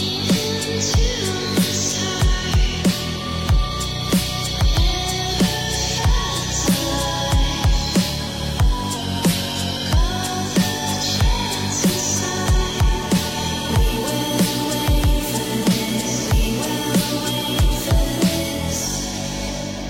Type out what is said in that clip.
(no speech)